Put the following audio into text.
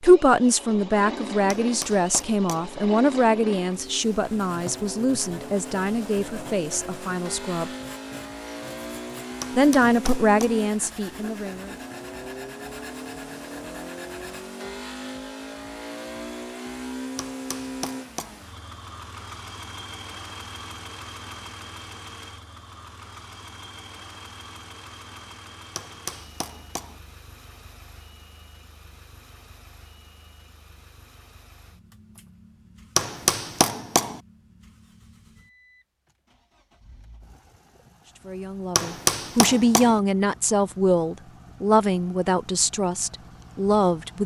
Two buttons from the back of Raggedy's dress came off, and one of Raggedy Ann's shoe-button eyes was loosened as Dinah gave her face a final scrub. Then Dinah put Raggedy Ann's feet in the wringer. For a young lover, who should be young and not self-willed, loving without distrust, loved with